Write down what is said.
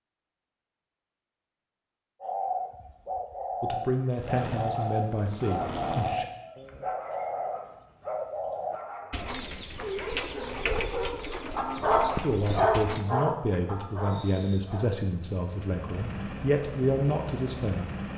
To bring their 10,000 men by sea and all our precautions will not be able to prevent the enemies possessing themselves of Leghorn, yet we are not to despair.